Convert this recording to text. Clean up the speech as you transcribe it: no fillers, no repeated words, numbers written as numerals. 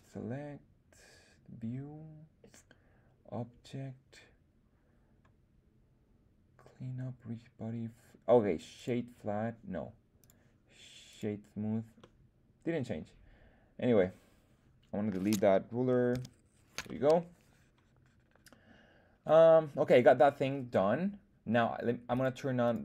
select, view, object, clean up, reach body. Okay, shade flat, no. Shade smooth, didn't change. Anyway, I want to delete that ruler. There you go. Okay, got that thing done. Now I'm gonna turn on